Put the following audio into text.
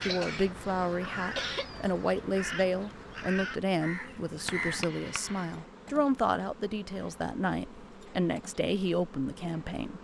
He wore a big flowery hat and a white lace veil and looked at Anne with a supercilious smile. Jerome thought out the details that night, and next day he opened the campaign.